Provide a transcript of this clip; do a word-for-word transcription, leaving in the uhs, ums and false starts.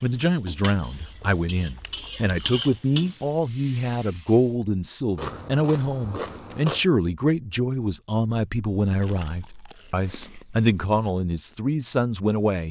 When the giant was drowned, I went in, and I took with me all he had of gold and silver, and I went home. And surely great joy was on my people when I arrived. And then Conall and his three sons went away,